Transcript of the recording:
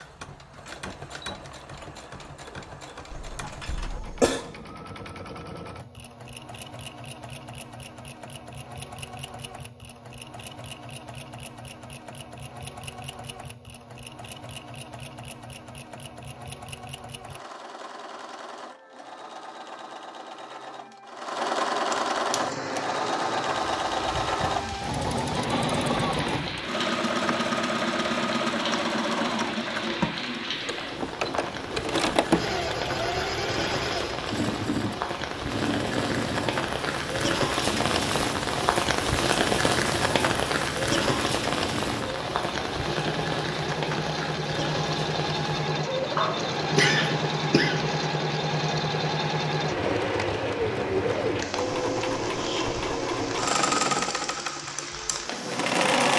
(no speech)